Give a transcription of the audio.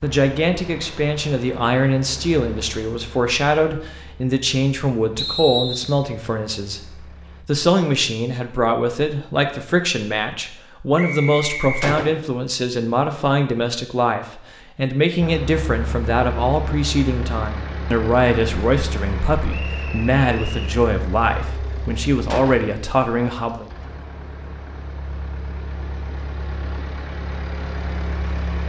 The gigantic expansion of the iron and steel industry was foreshadowed in the change from wood to coal in the smelting furnaces. The sewing machine had brought with it, like the friction match, one of the most profound influences in modifying domestic life and making it different from that of all preceding time. A riotous, roistering puppy, mad with the joy of life, when she was already a tottering hobbling.